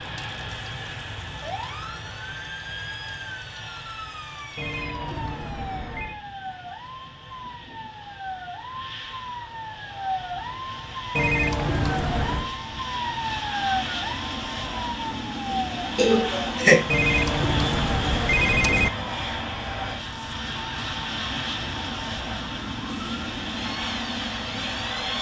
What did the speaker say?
(no speech)